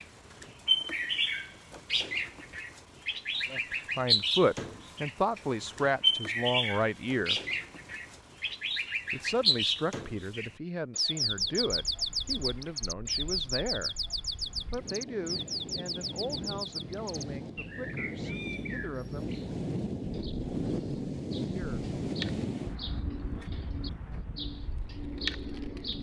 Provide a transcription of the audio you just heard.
hind foot and thoughtfully scratched his long right ear. It suddenly struck Peter that if he hadn't seen her do it, he wouldn't have known she was there. But they do, and an old house of yellow wing, the flickers, either of them. Here.